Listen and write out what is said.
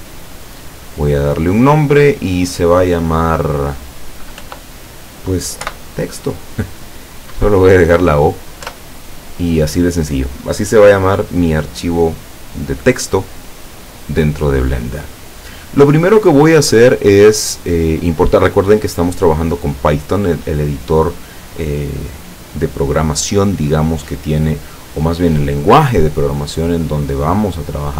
Voy a darle un nombre y se va a llamar, pues, texto. Solo voy a dejar la O y así de sencillo. Así se va a llamar mi archivo de texto dentro de Blender. Lo primero que voy a hacer es importar. Recuerden que estamos trabajando con Python, el editor de programación, digamos, que tiene, o más bien el lenguaje de programación en donde vamos a trabajar